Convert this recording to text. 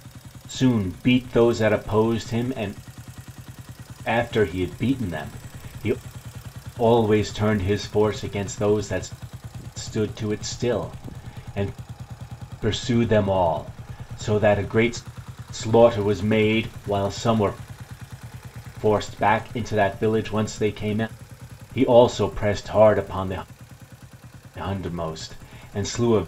soon beat those that opposed him, and after he had beaten them, he always turned his force against those that stood to it still, and pursued them all, so that a great slaughter was made, while some were forced back into that village whence they came out. He also pressed hard upon the hundermost, and slew a